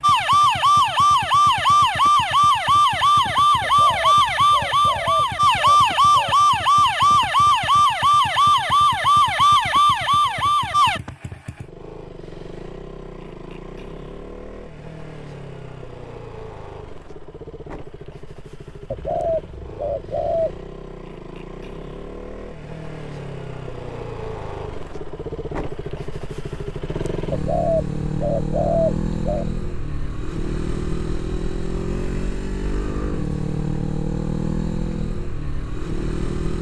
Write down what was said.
(no speech)